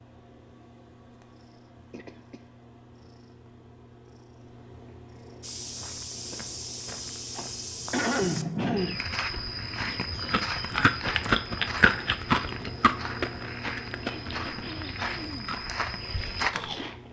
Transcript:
(no speech)